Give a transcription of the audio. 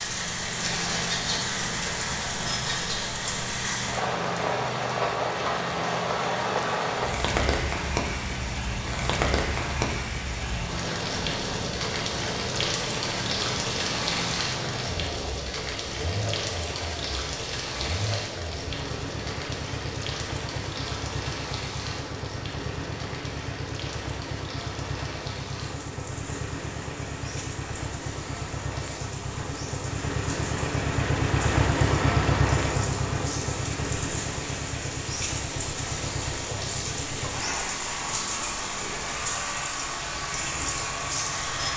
(no speech)